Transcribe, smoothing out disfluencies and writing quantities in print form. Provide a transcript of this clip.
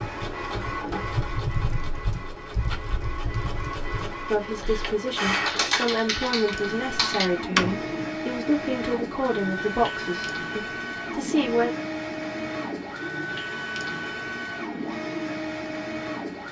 Of his disposition, some employment was necessary to him. He was looking to the cording of the boxes to see where